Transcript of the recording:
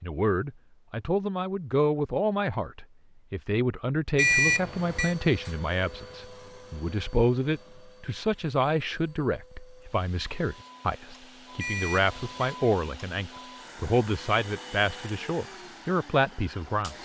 In a word, I told them I would go with all my heart, if they would undertake to look after my plantation in my absence, and would dispose of it to such as I should direct, if I miscarried highest, keeping the raft with my oar like an anchor, to hold the side of it fast to the shore, near a flat piece of ground.